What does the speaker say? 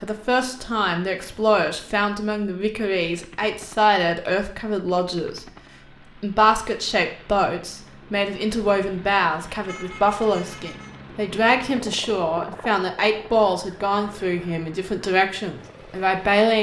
For the first time, the explorers found among the Vickery's 8-sided, earth-covered lodges and basket-shaped boats made of interwoven boughs covered with buffalo skin. They dragged him to shore and found that 8 balls had gone through him in different directions, and by bailing